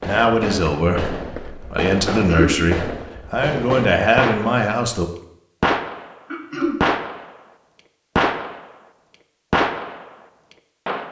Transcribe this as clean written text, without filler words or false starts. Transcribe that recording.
Now it is over. I enter the nursery. I am going to have in my house the...